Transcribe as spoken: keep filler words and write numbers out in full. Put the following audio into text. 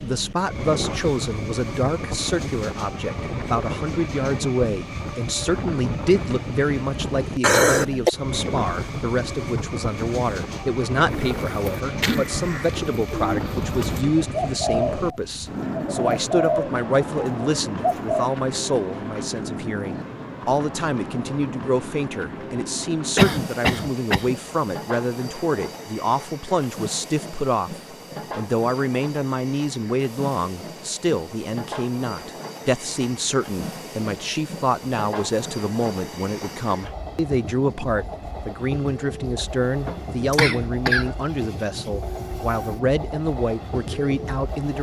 The spot thus chosen was a dark, circular object about a hundred yards away, and certainly did look very much like the extremity of some spar, the rest of which was underwater. It was not paper, however, but some vegetable product which was used for the same purpose. So I stood up with my rifle and listened with all my soul and my sense of hearing. All the time it continued to grow fainter, and it seemed certain that I was moving away from it rather than toward it. The awful plunge was stiff put off. And though I remained on my knees and waited long, still the end came not. Death seemed certain, and my chief thought now was as to the moment when it would come. They drew apart, the green one drifting astern, the yellow one remaining under the vessel, while the red and the white were carried out in the direction